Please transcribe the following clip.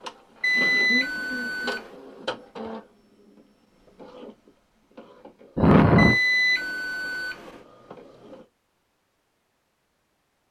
(no speech)